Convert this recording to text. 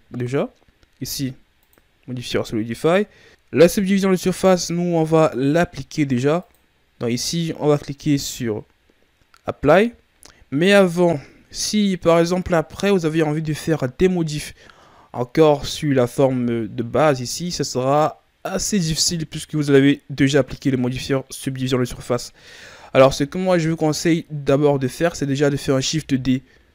déjà. Ici, modifier en Solidify. La subdivision de surface, nous, on va l'appliquer déjà. Donc ici, on va cliquer sur Apply. Mais avant, si par exemple après, vous avez envie de faire des modifs encore sur la forme de base ici, ça sera assez difficile puisque vous avez déjà appliqué le modifier subdivision de surface. Alors ce que moi je vous conseille d'abord de faire, c'est déjà de faire un Shift D